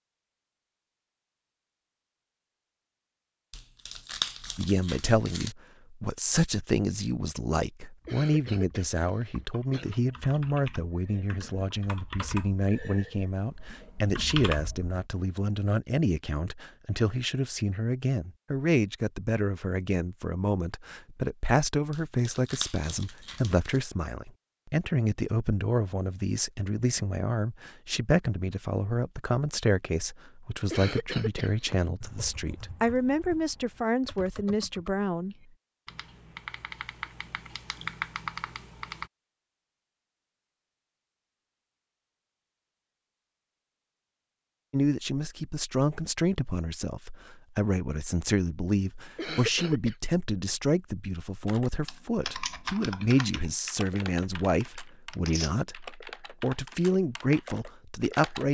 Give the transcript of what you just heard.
He began by telling you what such a thing as you was like. One evening at this hour he told me that he had found Martha waiting near his lodging on the preceding night when he came out, and that she had asked him not to leave London on any account until he should have seen her again. Her rage got the better of her again for a moment, but it passed over her face like a spasm, and left her smiling. Entering at the open door of one of these, and releasing my arm, she beckoned me to follow her up the common staircase, which was like a tributary channel to the street. I remember Mr. Farnsworth and Mr. Brown. I knew that she must keep a strong constraint upon herself. I write what I sincerely believe, or she would be tempted to strike the beautiful form with her foot. He would have made you his serving man's wife, would he not? Or to feeling grateful to the upright